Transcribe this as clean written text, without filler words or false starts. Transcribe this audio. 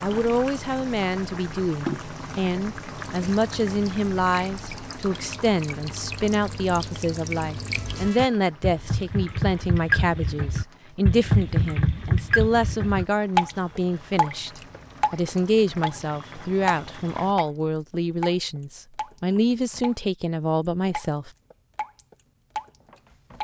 I would always have a man to be doing, and, as much as in him lies, to extend and spin out the offices of life, and then let death take me planting my cabbages, indifferent to him, and still less of my gardens not being finished. I disengage myself throughout from all worldly relations. My leave is soon taken of all but myself.